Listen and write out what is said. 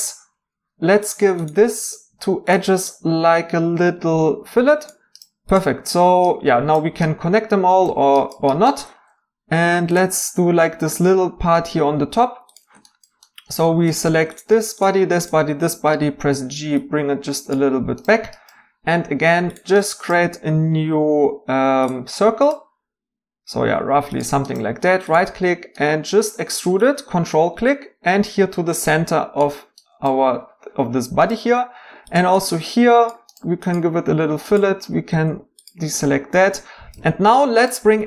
let's give this two edges like a little fillet. Perfect. So yeah, now we can connect them all or not. And let's do like this little part here on the top. So we select this body, this body, this body, press G, bring it just a little bit back. And again, just create a new circle. So yeah, roughly something like that. Right click and just extrude it, control click, and here to the center of this body here. And also here, we can give it a little fillet. We can deselect that. And now let's bring